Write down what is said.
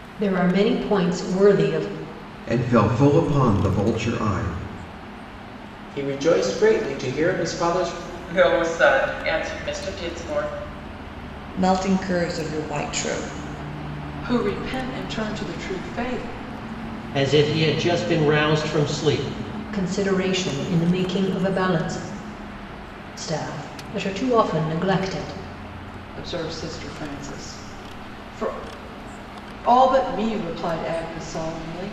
There are many points worthy of... And fell full upon the vulture eye. He rejoiced greatly to hear of his father's... Your son, answered Mr. Dinsmore. Melting curves of your white robe. Who repent and turn to the true faith. As if he had just been roused from sleep. Consideration in the making of a balance. Staff that are too often neglected. Observed Sister Frances. For all but me, replied Agnes solemnly.